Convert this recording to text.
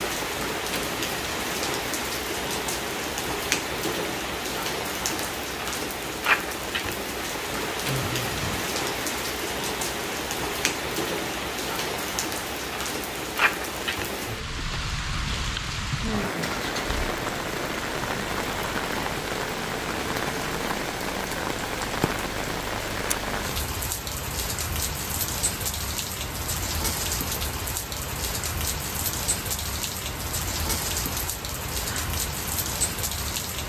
(no speech)